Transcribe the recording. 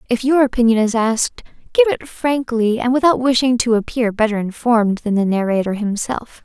If your opinion is asked, give it frankly and without wishing to appear better informed than the narrator himself.